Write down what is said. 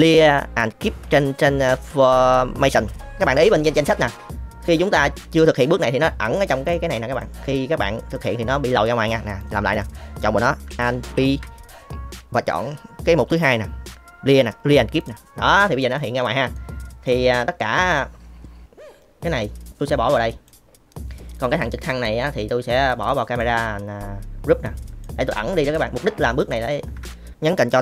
clear and keep trên formation. Các bạn để ý bên trên danh sách nè, khi chúng ta chưa thực hiện bước này thì nó ẩn ở trong cái này nè các bạn. Khi các bạn thực hiện thì nó bị lòi ra ngoài nha. Nè, làm lại nè, chọn vào nó and p và chọn cái mục thứ hai nè, clear nè, clear and keep nè. Đó thì bây giờ nó hiện ra ngoài ha. Thì tất cả cái này tôi sẽ bỏ vào đây. Còn cái thằng trực thăng này á, thì tôi sẽ bỏ vào camera group nè, để tôi ẩn đi đó các bạn. Mục đích làm bước này để nhấn Ctrl